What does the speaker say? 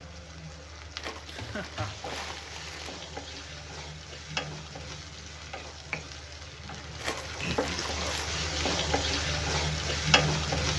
(no speech)